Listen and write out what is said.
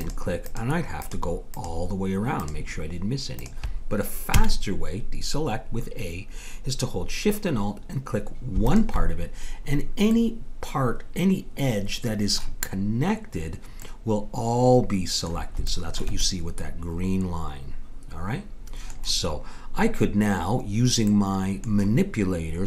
and click, and I'd have to go all the way around, make sure I didn't miss any. But a faster way, deselect with A, is to hold Shift and Alt and click one part of it, and any edge that is connected will all be selected. So that's what you see with that green line. All right? So I could now, using my manipulator,